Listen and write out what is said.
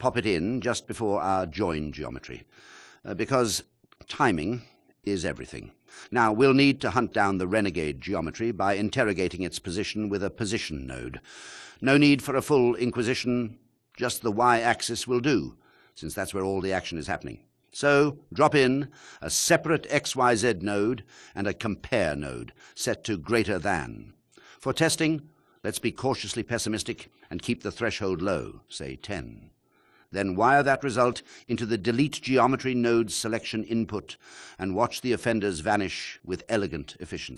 pop it in just before our join geometry, because timing is everything. Now, we'll need to hunt down the renegade geometry by interrogating its position with a position node. No need for a full inquisition, just the y-axis will do, since that's where all the action is happening. So, drop in a separate XYZ node and a compare node, set to greater than. For testing, let's be cautiously pessimistic and keep the threshold low, say 10. Then wire that result into the delete geometry node selection input and watch the offenders vanish with elegant efficiency.